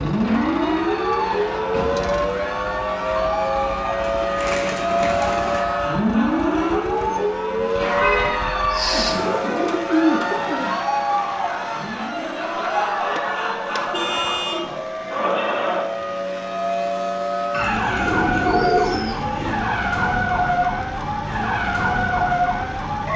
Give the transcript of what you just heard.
(no speech)